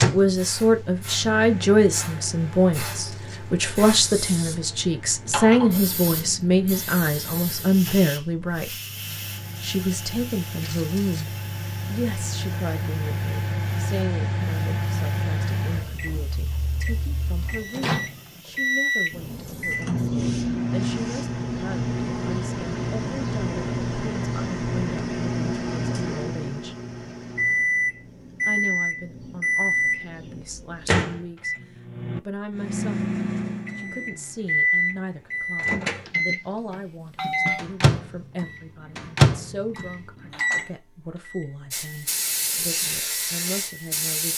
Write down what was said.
was a sort of shy joyousness and buoyance, which flushed the tan of his cheeks, sang in his voice, made his eyes almost unbearably bright. She was taken from her room. Yes, she cried vehemently, saying it with sarcastic incredulity. Taken from her room. She never went to her own room, and she must be proud to have spent every dollar of the Queen's Iron window towards her old age. I know I've been on awful cad these last few weeks, but I'm myself. She couldn't see, and neither could Clyde, and then all I wanted was to get away from everybody and get so drunk I'd forget what a fool I'd been. I must have had my week